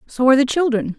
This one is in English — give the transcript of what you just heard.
So are the children.